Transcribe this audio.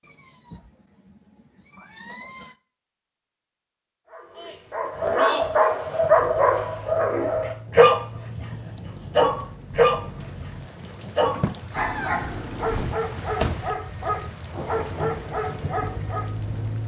(no speech)